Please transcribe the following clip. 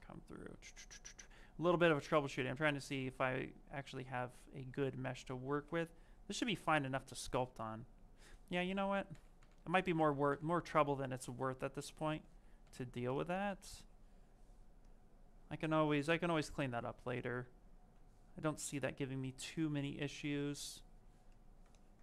come through. A little bit of a troubleshooting. I'm trying to see if I actually have a good mesh to work with. This should be fine enough to sculpt on. Yeah, you know what? It might be more trouble than it's worth at this point to deal with that. I can always clean that up later. I don't see that giving me too many issues.